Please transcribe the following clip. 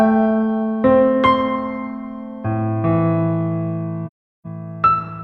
(no speech)